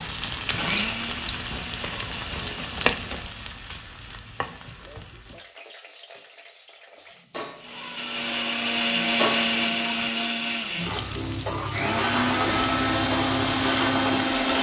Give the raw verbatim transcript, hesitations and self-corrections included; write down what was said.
(no speech)